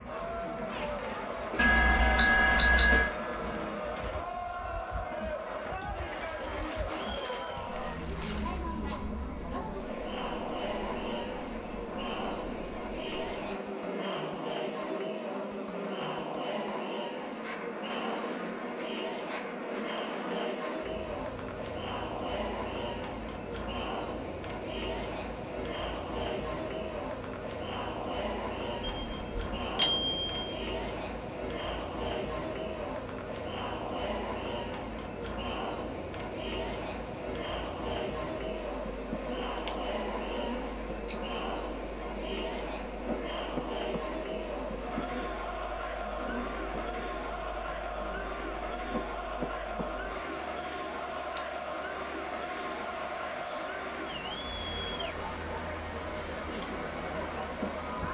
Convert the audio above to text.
(no speech)